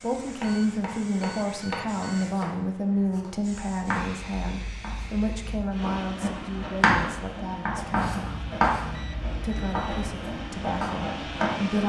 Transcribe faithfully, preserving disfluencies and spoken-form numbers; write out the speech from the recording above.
Bolton came from feeding a horse and cow in the barn with a mealy tin pan in his hand, from which came a mild, subdued radiance like that of his countenance. Took out a piece of tobacco and bit